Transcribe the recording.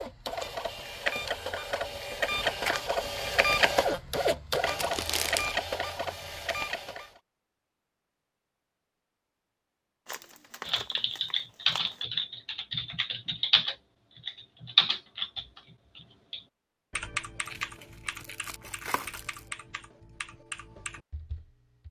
(no speech)